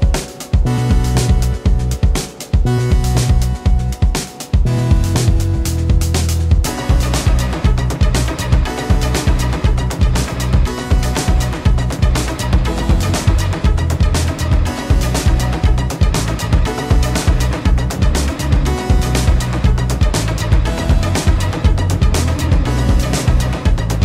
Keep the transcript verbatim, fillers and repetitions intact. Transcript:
(no speech)